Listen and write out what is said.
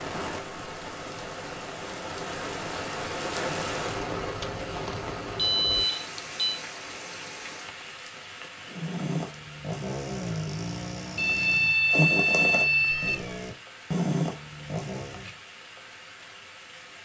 (no speech)